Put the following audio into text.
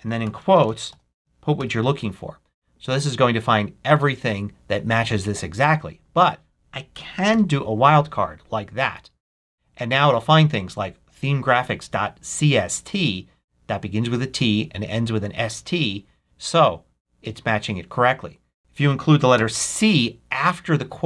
and then in quotes put what you're looking for. So this is going to find everything that matches this exactly. But I can do a wildcard like that. And now it'll find things like themegraphics.cst that begins with a T and ends with an ST. So it's matching it correctly. If you include the letter C after the quote